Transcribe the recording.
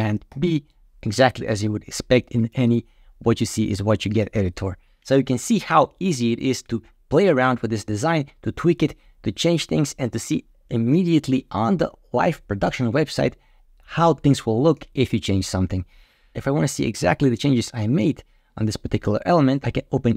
and B, exactly as you would expect in any what you see is what you get editor. So you can see how easy it is to play around with this design, to tweak it, to change things, and to see immediately on the live production website how things will look if you change something. If I want to see exactly the changes I made on this particular element, I can open